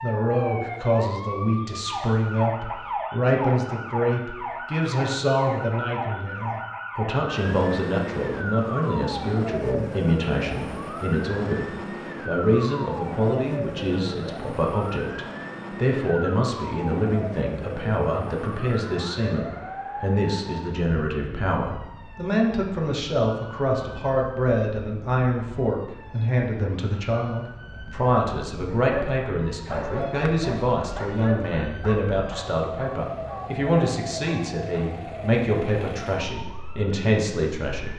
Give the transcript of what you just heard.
The rogue causes the wheat to spring up, ripens the grape, gives her song to the nightingale. For touch involves a natural and not only a spiritual immutation in its organ, by reason of the quality which is its proper object. Therefore there must be in the living thing a power that prepares this semen, and this is the generative power. The man took from the shelf a crust of hard bread and an iron fork and handed them to the child. Proprietors of a great paper in this country gave this advice to a young man then about to start a paper. If you want to succeed, said he, make your paper trashy, intensely trashy.